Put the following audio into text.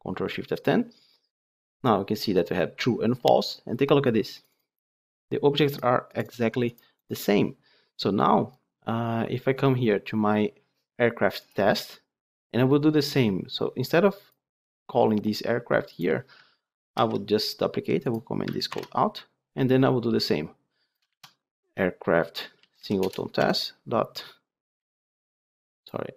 Ctrl-Shift-F10. Now you can see that we have true and false, and take a look at this. The objects are exactly the same. So now if I come here to my aircraft test, and I will do the same. So instead of calling this aircraft here, I would just duplicate. I will comment this code out, and then I will do the same. Aircraft singleton test dot, sorry,